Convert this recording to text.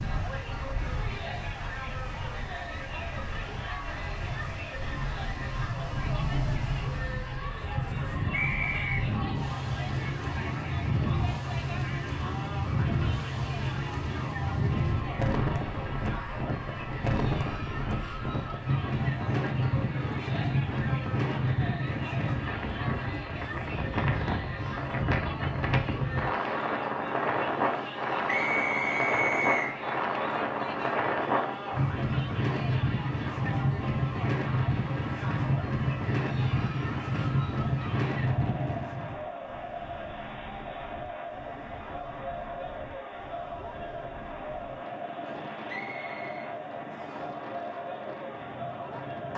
(no speech)